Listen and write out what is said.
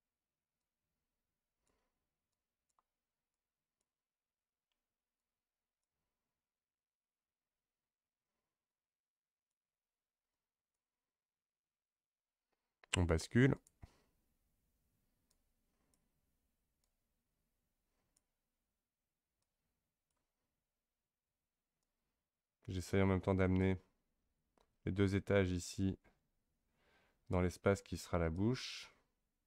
On bascule. J'essaye en même temps d'amener les 2 étages ici dans l'espace qui sera la bouche.